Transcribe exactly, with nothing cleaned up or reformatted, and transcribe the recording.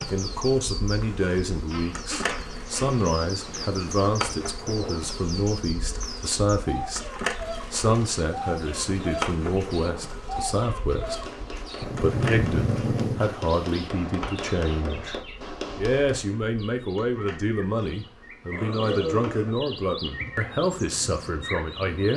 In the course of many days and weeks, sunrise had advanced its quarters from northeast to southeast. Sunset had receded from northwest to southwest. But Higdon had hardly heeded the change. Yes, you may make away with a deal of money, and be neither drunkard nor glutton. Your health is suffering from it, I hear.